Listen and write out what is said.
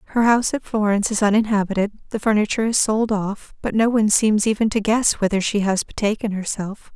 Her house at Florence is uninhabited, the furniture is sold off, but no one seems even to guess whither she has betaken herself.